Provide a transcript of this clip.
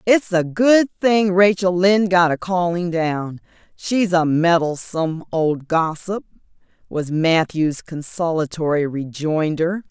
It's a good thing Rachel Lynn got a calling down. She's a meddlesome old gossip, was Matthew's consolatory rejoinder.